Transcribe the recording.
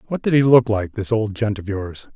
What did he look like, this old gent of yours?